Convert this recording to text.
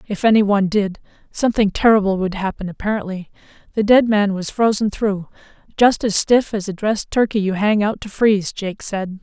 If anyone did, something terrible would happen apparently. The dead man was frozen through, just as stiff as a dressed turkey you hang out to freeze, Jake said.